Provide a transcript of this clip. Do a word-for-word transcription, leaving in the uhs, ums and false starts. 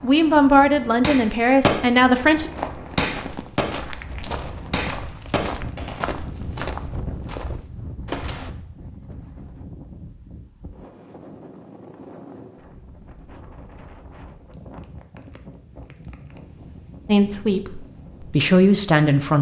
We bombarded London and Paris, and now the French... sweep. Be sure you stand in front